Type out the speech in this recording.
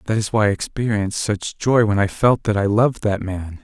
That is why I experienced such joy when I felt that I loved that man.